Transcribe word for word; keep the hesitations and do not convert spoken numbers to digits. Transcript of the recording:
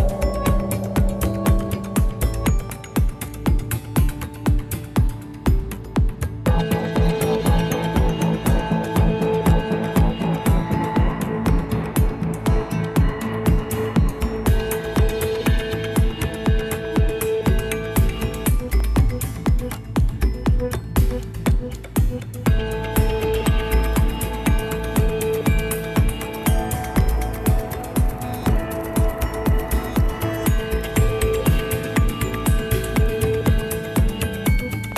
(no speech)